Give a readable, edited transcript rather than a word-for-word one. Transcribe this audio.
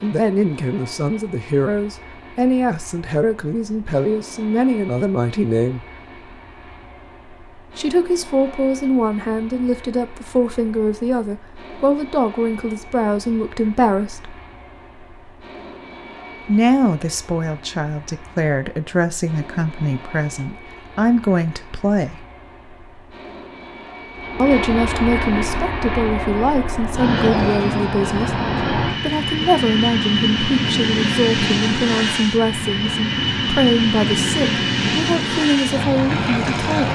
And then in came the sons of the heroes, Aeneas and Heracles and Peleus and many another mighty name. She took his forepaws in one hand and lifted up the forefinger of the other, while the dog wrinkled his brows and looked embarrassed. "Now," the spoiled child declared, addressing the company present, "I'm going to play." "Knowledge enough to make him respectable if he likes in some good worldly business, but I can never imagine him preaching and exhorting and pronouncing blessings and praying by the sick without feeling as if I were looking at a tiger."